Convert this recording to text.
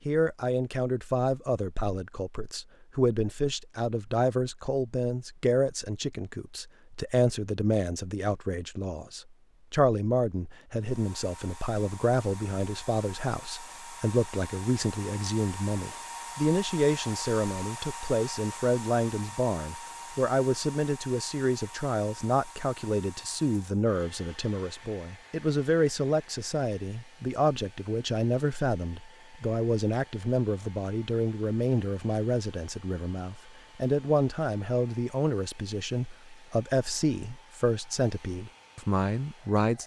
Here I encountered 5 other pallid culprits, who had been fished out of divers, coal bins, garrets, and chicken coops to answer the demands of the outraged laws. Charlie Marden had hidden himself in a pile of gravel behind his father's house and looked like a recently exhumed mummy. The initiation ceremony took place in Fred Langdon's barn, where I was submitted to a series of trials not calculated to soothe the nerves of a timorous boy. It was a very select society, the object of which I never fathomed, though I was an active member of the body during the remainder of my residence at Rivermouth, and at one time held the onerous position of FC, First Centipede. Mine rides